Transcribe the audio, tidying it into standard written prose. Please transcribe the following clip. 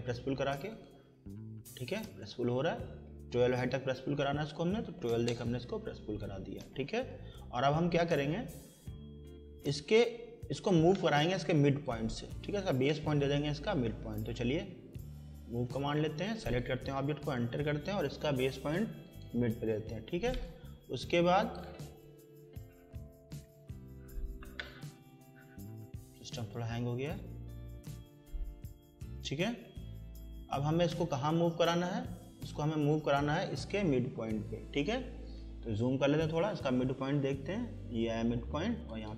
Press पुल करा के, ठीक है, प्रेस पुल हो रहा है। 12 हेड तक प्रेस पुल कराना है इसको हमने, तो 12 देख हमने इसको प्रेस पुल करा दिया, ठीक है। और अब हम क्या करेंगे, इसको मूव कराएंगे इसके मिड पॉइंट से, ठीक है, इसका बेस पॉइंट दे देंगे इसका मिड पॉइंट। तो चलिए मूव कमांड लेते हैं, सेलेक्ट करते हैं ऑब्जेक्ट को, एंटर करते हैं और इसका बेस पॉइंट मिड पे देते हैं, ठीक है। उसके बाद सिस्टम थोड़ा हैंग हो गया, ठीक है। अब हमें इसको कहाँ मूव कराना है, इसको हमें मूव कराना है इसके मिड पॉइंट पे, ठीक है। तो जूम कर लेते हैं थोड़ा, इसका मिड पॉइंट देखते हैं, ये है मिड पॉइंट और यहाँ